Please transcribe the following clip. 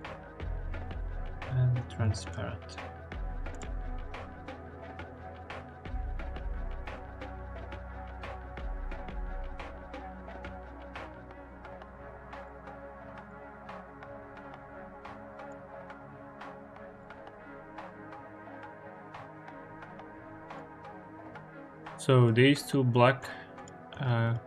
and transparent. So these two black